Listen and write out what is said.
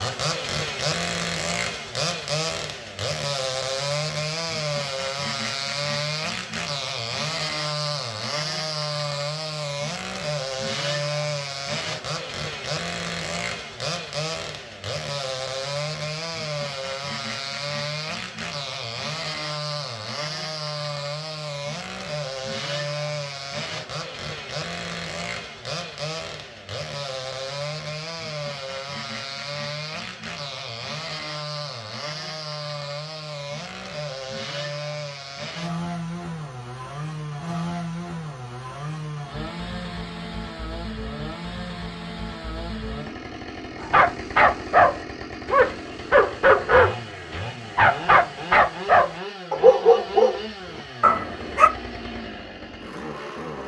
(no speech)